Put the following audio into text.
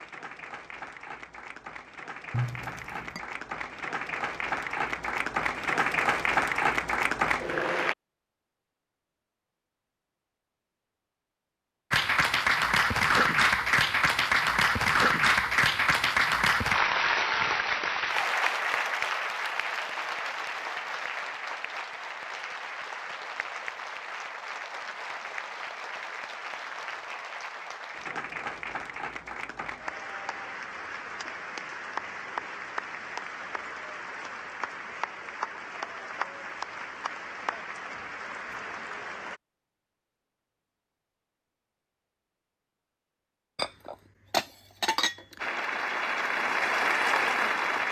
(no speech)